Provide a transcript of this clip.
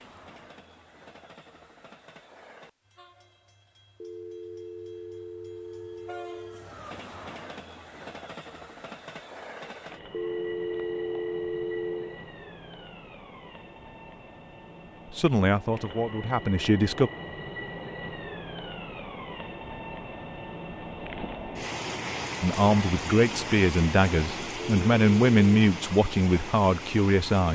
Suddenly I thought of what would happen if she discovered. And armed with great spears and daggers, and men and women mute watching with hard, curious eyes.